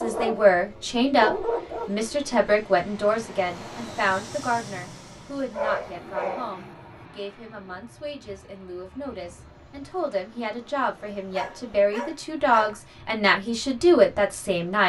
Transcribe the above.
As they were chained up, Mr. Tebrick went indoors again and found the gardener, who had not yet got home, gave him a month's wages in lieu of notice, and told him he had a job for him yet to bury the 2 dogs, and that he should do it that same night.